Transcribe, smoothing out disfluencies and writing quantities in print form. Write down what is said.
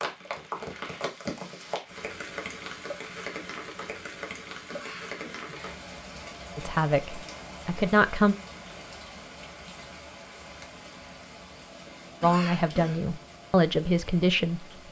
It's havoc. I could not come. Wrong I have done you. Knowledge of his condition.